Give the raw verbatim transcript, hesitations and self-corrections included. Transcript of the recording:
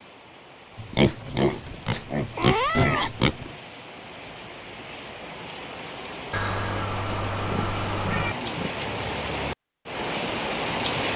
(no speech)